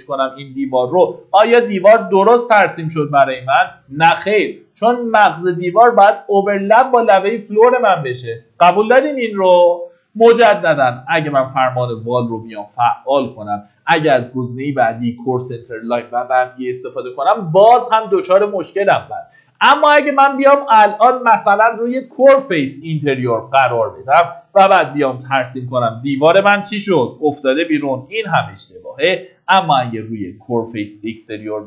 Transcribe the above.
کنم این دیوار رو، آیا دیوار درست ترسیم شد برای من؟ نه خیر، چون مغز دیوار باید اوورلپ با لبه فلور من بشه. قبول دارین این رو؟ مجددا اگه من فرمان وال رو بیام فعال کنم، اگه از گزینه بعدی کور سنتر لاین و بقیه استفاده کنم، باز هم دچار مشکلم من. اما اگه من بیام الان مثلا روی کور فیس اینتریور قرار بدم و بعد بیام ترسیم کنم، دیوار من چی شد؟ افتاده بیرون. این هم اشتباهه. اما اگه روی کور فیس اکستریور